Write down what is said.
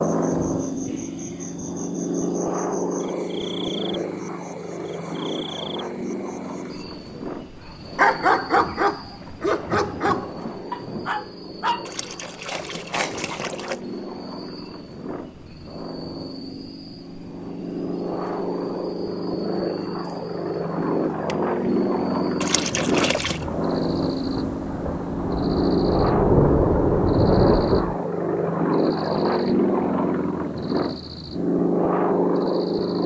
(no speech)